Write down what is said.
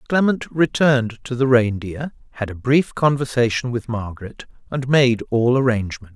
Clement returned to the Reindeer, had a brief conversation with Margaret, and made all arrangements.